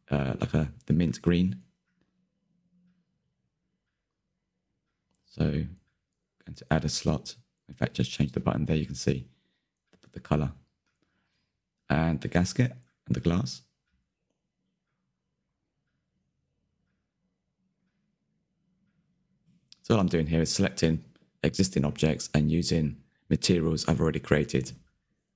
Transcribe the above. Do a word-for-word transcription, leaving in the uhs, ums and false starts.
uh, like a the mint green. So I'm going to add a slot. In fact, just change the button there. You can see the, the color and the gasket and the glass. So all I'm doing here is selecting existing objects and using materials I've already created